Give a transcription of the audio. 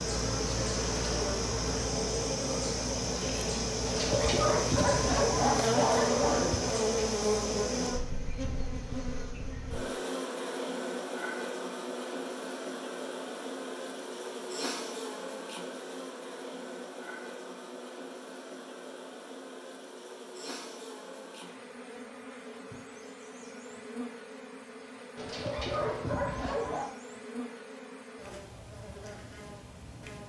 (no speech)